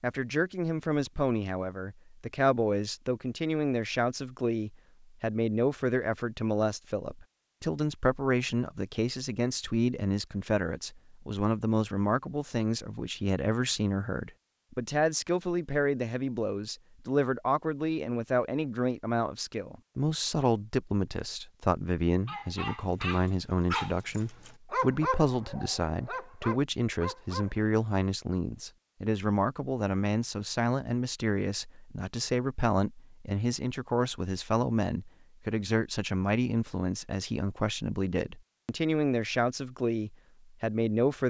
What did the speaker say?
After jerking him from his pony, however, the cowboys, though continuing their shouts of glee, had made no further effort to molest Philip. Tilden's preparation of the cases against Tweed and his confederates was one of the most remarkable things of which he had ever seen or heard. But Tad skillfully parried the heavy blows, delivered awkwardly and without any great amount of skill. Most subtle diplomatist, thought Vivian, as he recalled to mind his own introduction, would be puzzled to decide to which interest His Imperial Highness leans. It is remarkable that a man so silent and mysterious, not to say repellent, in his intercourse with his fellow men, could exert such a mighty influence as he unquestionably did. Continuing their shouts of glee, had made no further